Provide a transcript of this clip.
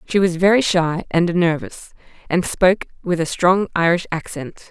She was very shy and nervous, and spoke with a strong Irish accent.